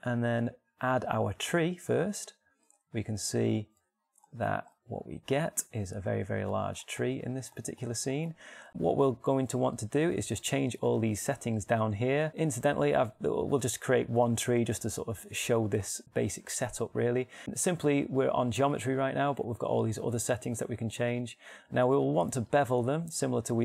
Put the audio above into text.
and then add our tree first, we can see that what we get is a very, very large tree in this particular scene. What we're going to want to do is just change all these settings down here. Incidentally, we'll just create one tree just to sort of show this basic setup really. Simply, we're on geometry right now, but we've got all these other settings that we can change. Now we will want to bevel them, similar to